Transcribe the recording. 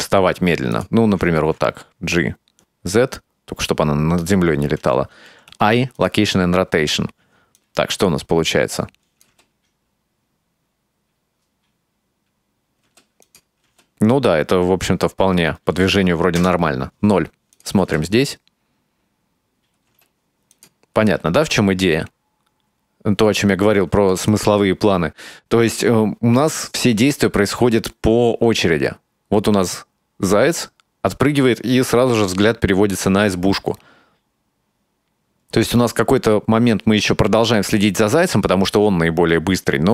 вставать медленно. Ну, например, вот так. G, Z, только чтобы она над землей не летала. I, location and rotation. Так, что у нас получается? Ну да, это, в общем-то, вполне по движению вроде нормально. 0. Смотрим здесь. Понятно, да, в чем идея? То, о чем я говорил про смысловые планы. То есть у нас все действия происходят по очереди. Вот у нас заяц отпрыгивает, и сразу же взгляд переводится на избушку. То есть у нас в какой-то момент мы еще продолжаем следить за зайцем, потому что он наиболее быстрый, но